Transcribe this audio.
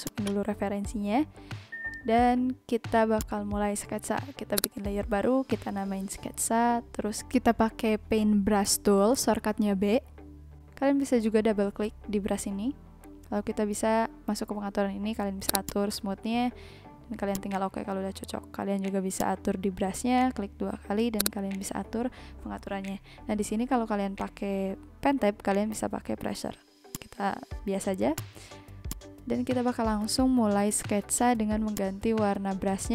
masukin dulu referensinya. Dan kita bakal mulai sketsa. Kita bikin layer baru, kita namain sketsa, terus kita pakai paintbrush tool, shortcutnya B. Kalian bisa juga double klik di brush ini. Lalu kita bisa masuk ke pengaturan ini, kalian bisa atur smoothnya, dan kalian tinggal oke kalau udah cocok. Kalian juga bisa atur di brushnya, klik 2 kali, dan kalian bisa atur pengaturannya. Nah di sini kalau kalian pakai pen tab, kalian bisa pakai pressure. Kita biasa aja. Dan kita bakal langsung mulai sketsa dengan mengganti warna brushnya